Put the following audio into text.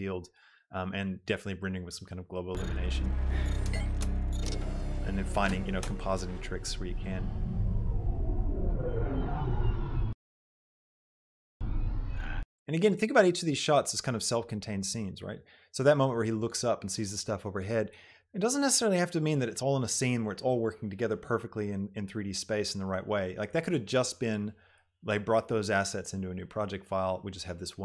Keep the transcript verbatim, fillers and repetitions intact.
field, um, and definitely brinding with some kind of global illumination. And then finding, you know, compositing tricks where you can. And again, think about each of these shots as kind of self-contained scenes, right? So that moment where he looks up and sees the stuff overhead, it doesn't necessarily have to mean that it's all in a scene where it's all working together perfectly in, in three D space in the right way. Like that could have just been, like, brought those assets into a new project file. We just have this one